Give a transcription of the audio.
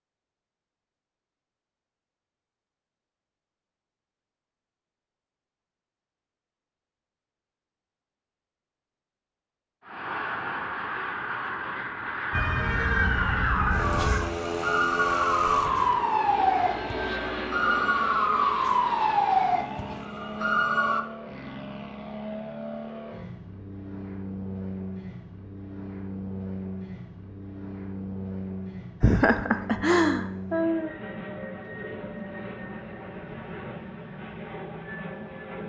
(no speech)